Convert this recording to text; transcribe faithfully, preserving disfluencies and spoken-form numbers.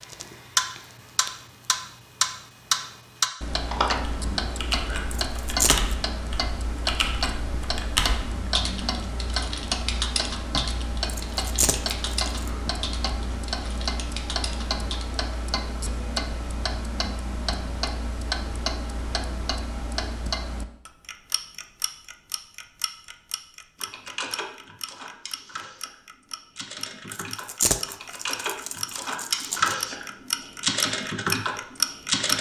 (no speech)